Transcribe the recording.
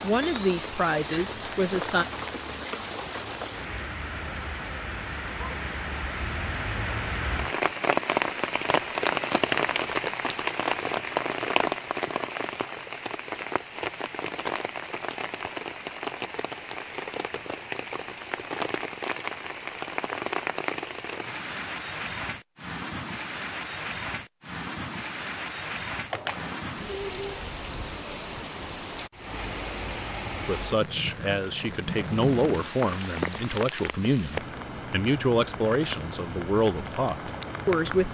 One of these prizes was assigned. With such as she could take no lower form than intellectual communion and mutual explorations of the world of thought. With